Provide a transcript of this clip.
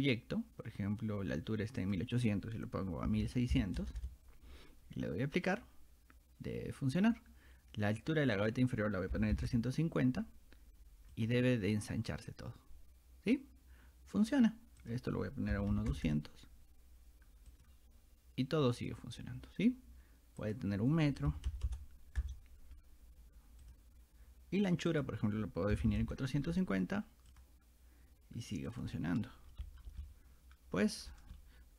proyecto, por ejemplo, la altura está en 1800 y lo pongo a 1600, le doy a aplicar, debe funcionar. La altura de la gaveta inferior la voy a poner en 350 y debe de ensancharse todo, ¿sí? Funciona. Esto lo voy a poner a 1.200 y todo sigue funcionando, ¿sí? Puede tener 1 metro y la anchura, por ejemplo, lo puedo definir en 450 y sigue funcionando. Pues